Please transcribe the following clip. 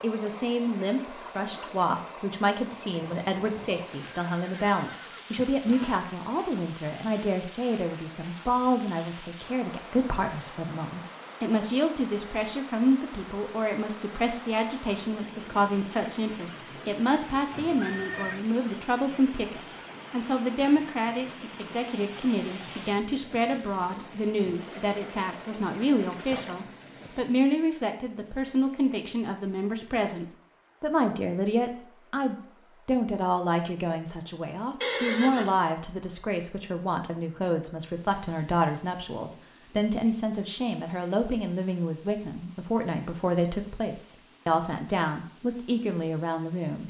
It was the same limp, crushed waft which Mike had seen when Edward's safety still hung in the balance. "We shall be at Newcastle all the winter, and I dare say there will be some balls, and I will take care to get good partners for them all." It must yield to this pressure from the people, or it must suppress the agitation which was causing such interest. It must pass the amendment or remove the troublesome pickets. And so the Democratic Executive Committee began to spread abroad the news that its act was not really official, but merely reflected the personal conviction of the members present. "But my dear Lydia, I don't at all like your going such a way off. She is more alive to the disgrace which her want of new clothes must reflect on her daughter's nuptials, than to any sense of shame at her eloping and living with Wickham a fortnight before they took place." They all sat down, looked eagerly around the room,